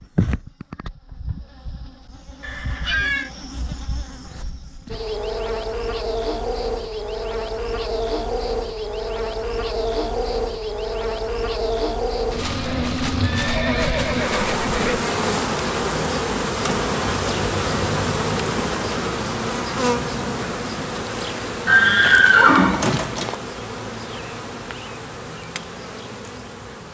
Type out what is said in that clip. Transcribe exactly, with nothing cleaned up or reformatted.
(no speech)